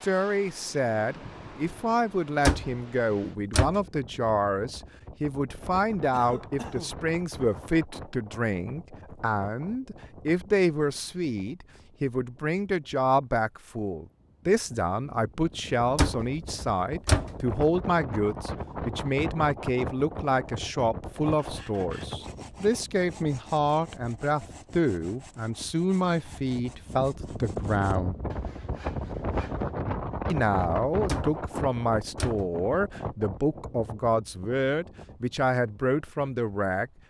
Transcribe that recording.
Terry said if I would let him go with one of the jars, he would find out if the springs were fit to drink, and if they were sweet, he would bring the jar back full. This done, I put shelves on each side to hold my goods, which made my cave look like a shop full of stores. This gave me heart and breath too, and soon my feet felt the ground. I now took from my store the book of God's word, which I had brought from the wreck,